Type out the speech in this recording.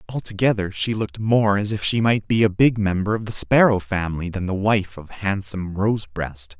Altogether, she looked more as if she might be a big member of the sparrow family than the wife of handsome Rosebreast.